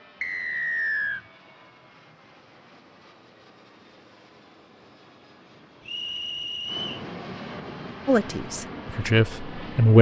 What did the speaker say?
Qualities. Handkerchief and